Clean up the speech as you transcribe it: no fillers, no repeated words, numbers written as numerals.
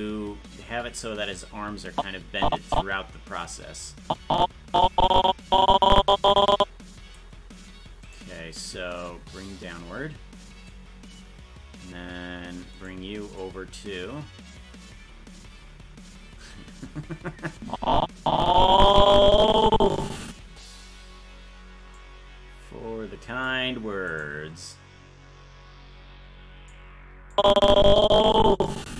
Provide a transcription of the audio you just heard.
to have it so that his arms are kind of bended throughout the process. Okay, so bring downward. And then bring you over too. For the kind words.